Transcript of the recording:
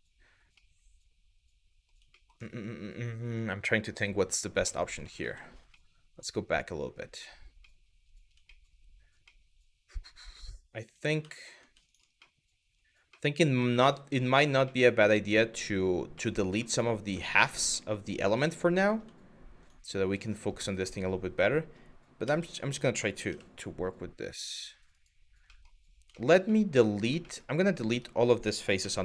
I'm trying to think what's the best option here. Let's go back a little bit. I think it might not be a bad idea to delete some of the halves of the element for now, so that we can focus on this thing a little bit better. But I'm just gonna try to work with this. Let me delete. I'm gonna delete all of these faces on